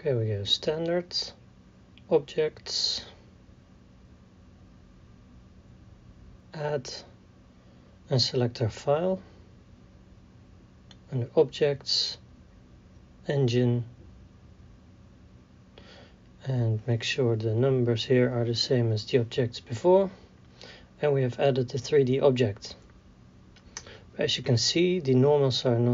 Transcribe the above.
Okay, we go standard, objects, add, and select our file. Under objects, engine, and make sure the numbers here are the same as the objects before. And we have added the 3D object. As you can see, the normals are not